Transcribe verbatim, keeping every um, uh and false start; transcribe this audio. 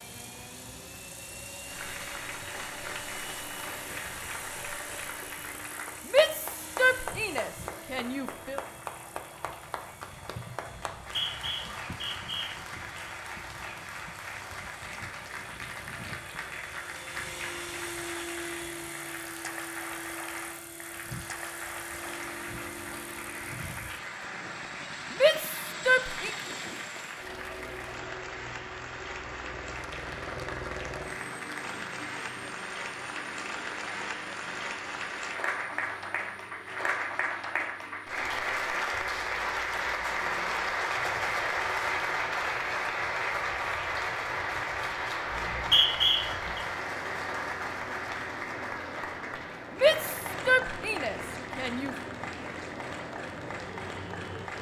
Mister Penis, can you feel... Can you...